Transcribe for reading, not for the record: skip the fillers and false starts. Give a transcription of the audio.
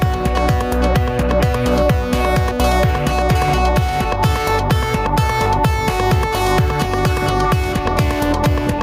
(no speech)